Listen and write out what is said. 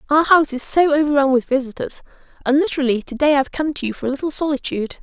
Our house is so overrun with visitors, and literally today I've come to you for a little solitude.